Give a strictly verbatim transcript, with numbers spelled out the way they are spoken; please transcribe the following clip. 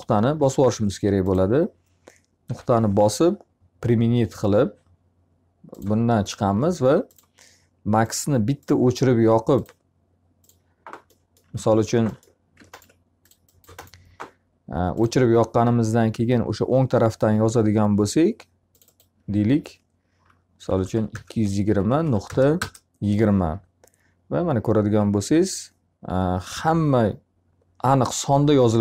nuqtani bosib olishimiz kerak bo'ladi. Nuqtani bosib, применить qilib, bundan chiqamiz va maxni bitta o'chirib yoqib, misol uchun o'chirib yoqqanimizdan keyin o'sha o'ng tarafdan yozadigan bo'lsak, deylik, misol uchun ikki yuz yigirma nuqta yigirma va mana ko'radigan bo'lsangiz, hamma aniq sonda yoziladi.